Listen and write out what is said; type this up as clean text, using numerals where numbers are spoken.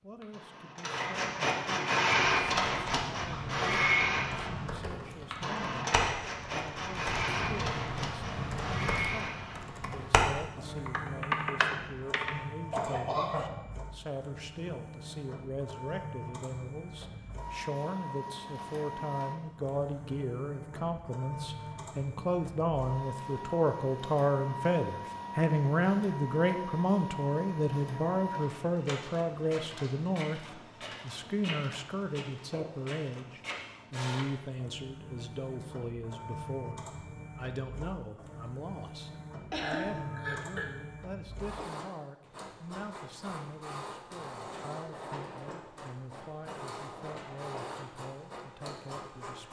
What else could be sadder still to see it resurrected at intervals, shorn of its aforetime gaudy gear of compliments and clothed on with rhetorical tar and feathers. Having rounded the great promontory that had barred her further progress to the north, the schooner skirted its upper edge, and the youth answered as dolefully as before, "I don't know. I'm lost." Let us disembark and mount the summit and explore. Child faintly, in reply as he felt well compelled to take up the